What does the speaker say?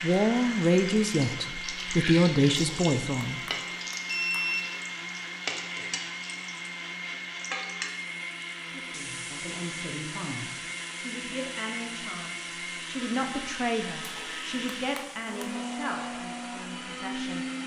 War rages yet with the audacious Boythorn. She would give Annie a chance. She would not betray her. She would get Annie herself in possession.